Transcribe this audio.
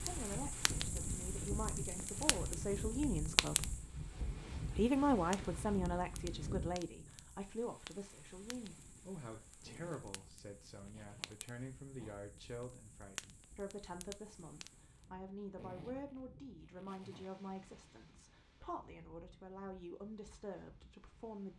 Someone Alexis said to me that you might be going to the ball at the Social Unions Club. Leaving my wife with Semyon Alexeyev's good lady, I flew off to the Social Union. Oh, how terrible, said Sonia, returning from the yard chilled and frightened. For the 10th of this month, I have neither by word nor deed reminded you of my existence, partly in order to allow you undisturbed to perform the